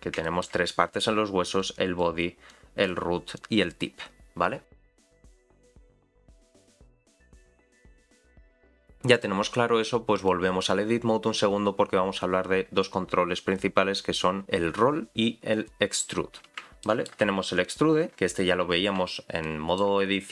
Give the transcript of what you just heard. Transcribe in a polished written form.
que tenemos 3 partes en los huesos, el body, el root y el tip, ¿vale? Ya tenemos claro eso, pues volvemos al Edit Mode un segundo porque vamos a hablar de 2 controles principales que son el Roll y el Extrude, ¿vale? Tenemos el Extrude, que este ya lo veíamos en modo edición